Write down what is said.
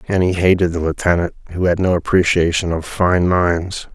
and he hated the lieutenant, who had no appreciation of fine minds.